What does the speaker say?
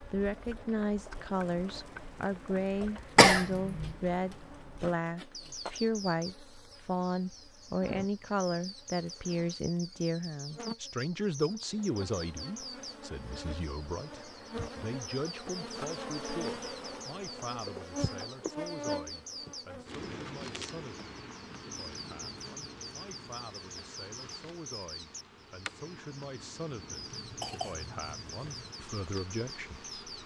The recognized colors are gray, brindle, red, black, pure white, fawn, or any color that appears in the deerhound. Strangers don't see you as I do, said Mrs. Yeobright. They judge from false report. My father was a sailor, so was I, and so was my son. My father was a sailor, so was I, and so should my son have been, if I'd had one. Further objections?